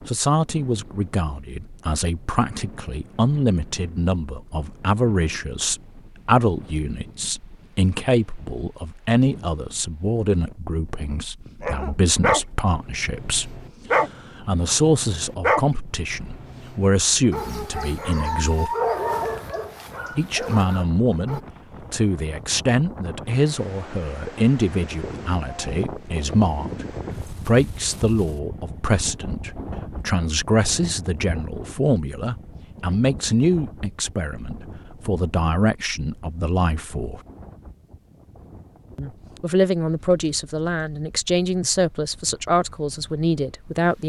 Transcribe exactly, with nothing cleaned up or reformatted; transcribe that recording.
Society was regarded as a practically unlimited number of avaricious adult units incapable of any other subordinate groupings than business partnerships, and the sources of competition were assumed to be inexhaustible. Each man and woman, to the extent that his or her individuality is marked, breaks the law of precedent, transgresses the general formula, and makes a new experiment for the direction of the life force. Of living on the produce of the land and exchanging the surplus for such articles as were needed without the